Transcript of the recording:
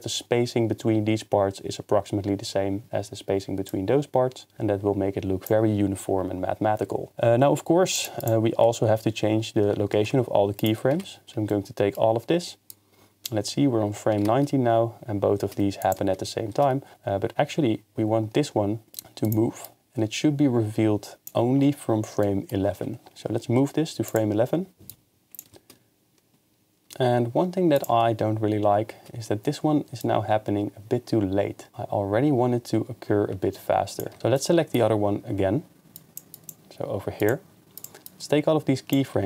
The spacing between these parts is approximately the same as the spacing between those parts, and that will make it look very uniform and mathematical. Now, of course, we also have to change the location of all the keyframes. So I'm going to take all of this. Let's see, we're on frame 19 now, and both of these happen at the same time. But actually, we want this one to move, and it should be revealed only from frame 11. So let's move this to frame 11. And one thing that I don't really like is that this one is now happening a bit too late. I already want it to occur a bit faster. So let's select the other one again. So over here, let's take all of these keyframes